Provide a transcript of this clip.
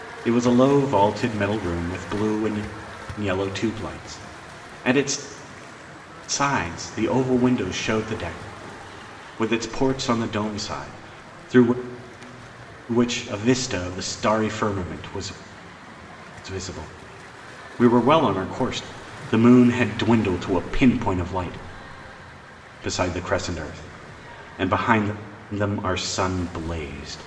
It was a low, vaulted metal room with blue and yellow tube lights. At its sides, the oval windows showed the deck, with its ports on the dome side, through which a vista of the starry firmament was visible. We were well on our course. The moon had dwindled to a pinpoint of light beside the crescent Earth, and behind them our sun blazed.